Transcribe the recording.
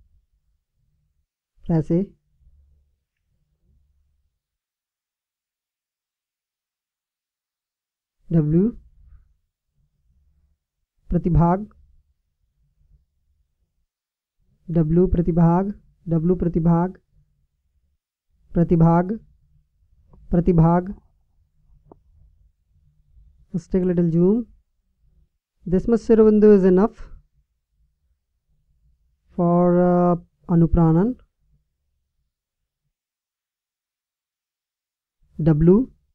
ऐसे W प्रतिभाग W प्रतिभाग W प्रतिभाग प्रतिभाग प्रतिभाग. Let's take a little zoom. This much Shirabindu is enough for Anupranan. W